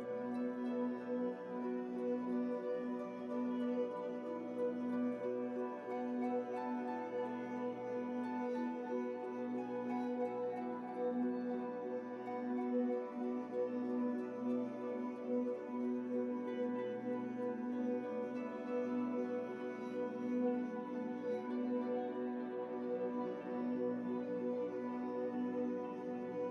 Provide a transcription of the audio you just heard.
(no speech)